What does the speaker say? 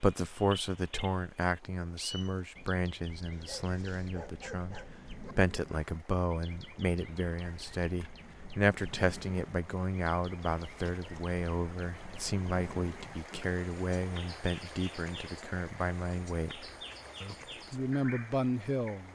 but the force of the torrent acting on the submerged branches and the slender end of the trunk bent it like a bow and made it very unsteady. And after testing it by going out about a third of the way over, it seemed likely to be carried away when bent deeper into the current by my weight. You remember Bun Hill,